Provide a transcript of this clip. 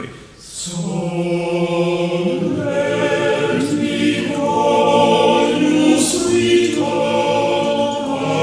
(no speech)